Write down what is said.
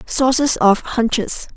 Sources of hunches.